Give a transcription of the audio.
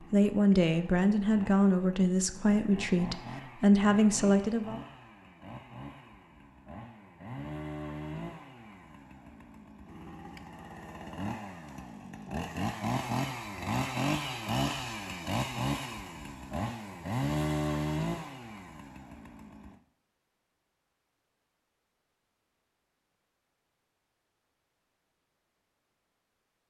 Late one day, Brandon had gone over to this quiet retreat, and having selected a